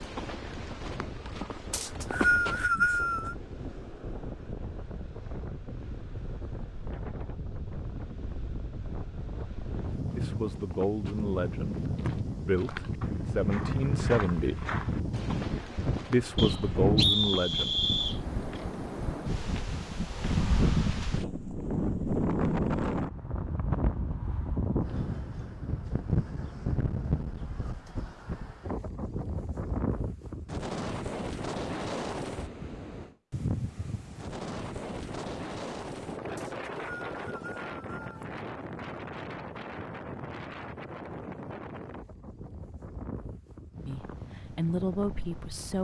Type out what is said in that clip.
This was the Golden Legend, built 1770. This was the Golden Legend. And Little Bo Peep was so